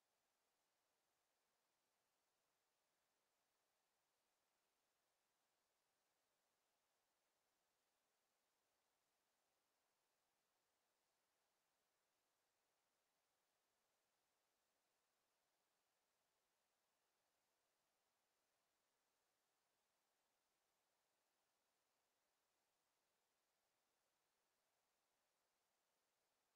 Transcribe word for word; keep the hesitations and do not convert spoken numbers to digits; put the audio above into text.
(no speech)